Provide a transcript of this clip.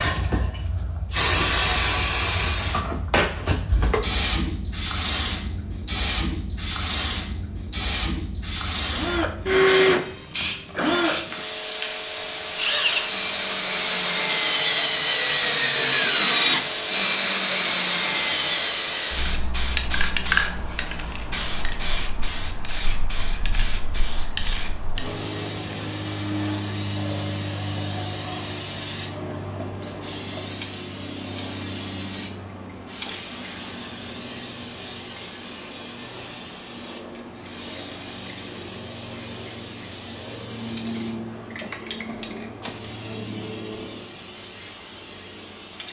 (no speech)